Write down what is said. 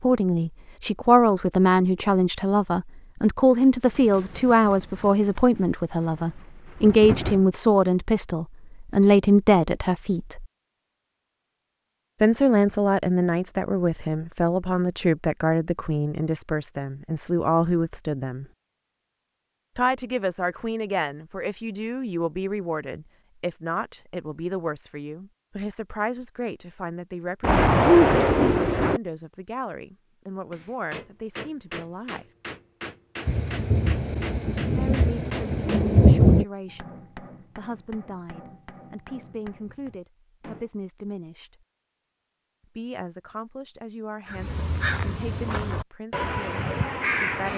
Accordingly, she quarrelled with the man who challenged her lover, and called him to the field 2 hours before his appointment with her lover, engaged him with sword and pistol, and laid him dead at her feet. Then Sir Launcelot and the knights that were with him fell upon the troop that guarded the queen, and dispersed them, and slew all who withstood them. "Try to give us our queen again, for if you do, you will be rewarded. If not, it will be the worse for you." But his surprise was great to find that they represented the windows of the gallery, and what was more, that they seemed to be alive. Short duration. The husband died, and peace being concluded, her business diminished. Be as accomplished as you are handsome, and take the name of Prince of Wales, since that